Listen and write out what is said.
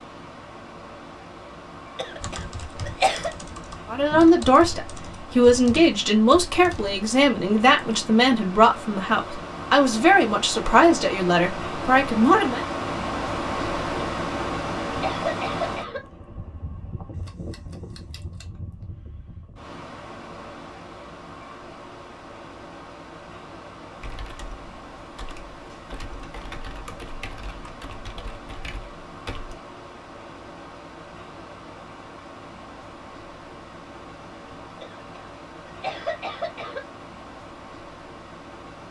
Brought it on the doorstep. He was engaged in most carefully examining that which the man had brought from the house. I was very much surprised at your letter, for I could not imagine.